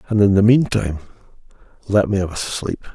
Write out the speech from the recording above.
And in the meantime, let me have a sleep.